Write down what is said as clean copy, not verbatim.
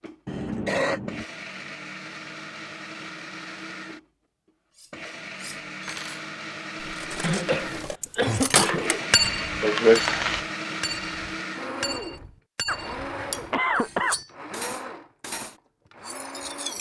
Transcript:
(no speech)